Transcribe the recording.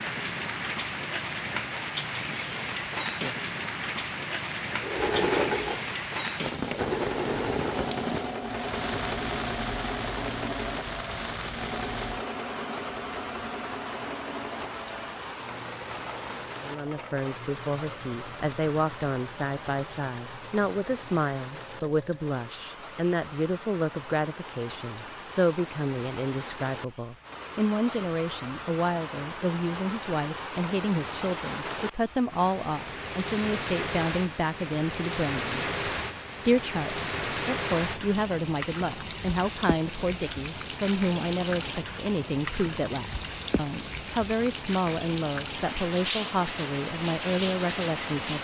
On the ferns before her feet as they walked on side by side, not with a smile, but with a blush, and that beautiful look of gratification, so becoming and indescribable. In one generation, a wilder, ill-using his wife and hating his children, would cut them all off and send the estate bounding back again to the Brandons. Dear Charles, of course you have heard of my good luck, and how kind poor Dickie, from whom I never expected anything, proved at last. How very small and low that palatial hostelry of my earlier recollections